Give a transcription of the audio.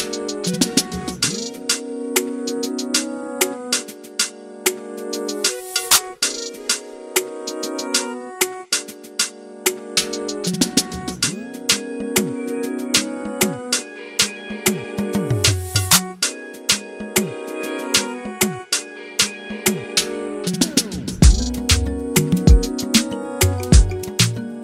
(no speech)